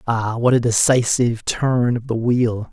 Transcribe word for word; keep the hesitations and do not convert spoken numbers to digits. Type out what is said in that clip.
Ah, what a decisive turn of the wheel.